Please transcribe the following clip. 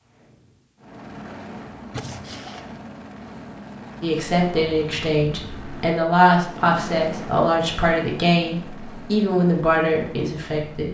He accepted in exchange, and the loss offsets a large part of the gain, even when the barter is effected.